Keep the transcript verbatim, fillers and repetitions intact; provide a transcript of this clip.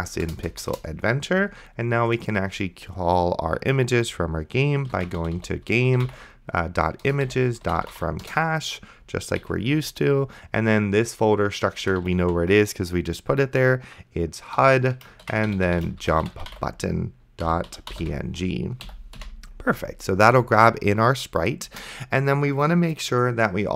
in Pixel Adventure, and now we can actually call our images from our game by going to game uh, dot images dot from cache, just like we're used to. And then this folder structure, we know where it is because we just put it there. It's H U D and then jump button dot P N G. Perfect. So that'll grab in our sprite, and then we want to make sure that we